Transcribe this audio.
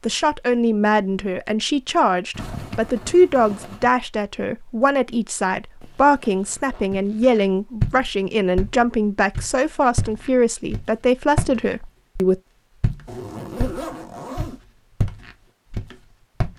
The shot only maddened her, and she charged, but the 2 dogs dashed at her, one at each side, barking, snapping, and yelling, rushing in and jumping back so fast and furiously that they flustered her.